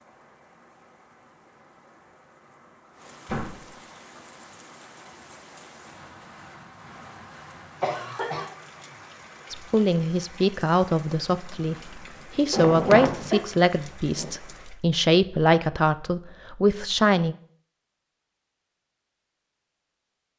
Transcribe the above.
Pulling his beak out of the soft leaf, he saw a great six-legged beast, in shape like a turtle, with shiny